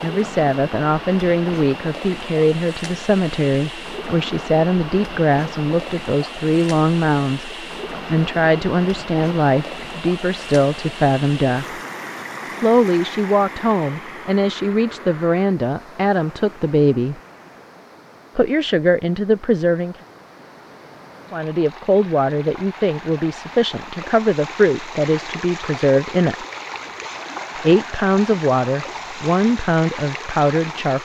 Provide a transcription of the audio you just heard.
Every Sabbath, and often during the week, her feet carried her to the cemetery, where she sat in the deep grass and looked at those 3 long mounds, and tried to understand life, deeper still to fathom death. Slowly she walked home, and as she reached the veranda, Adam took the baby. Put your sugar into the preserving quantity of cold water that you think will be sufficient to cover the fruit that is to be preserved in it. 8 pounds of water, 1 pound of powdered charcoal.